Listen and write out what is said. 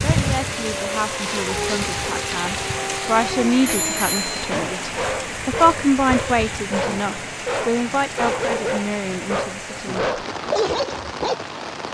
Don't dare to leave the house until this trunk is packed, Anne, for I shall need you to help Mr. Trowbridge. A far combined weight isn't enough. We'll invite Alfred and Miriam into the sitting room.